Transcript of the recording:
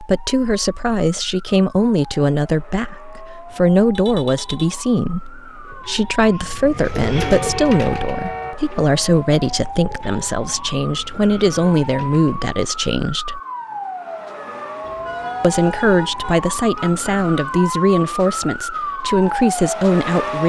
But to her surprise, she came only to another back, for no door was to be seen. She tried the further end, but still no door. People are so ready to think themselves changed when it is only their mood that is changed. Was encouraged by the sight and sound of these reinforcements to increase his own outrage.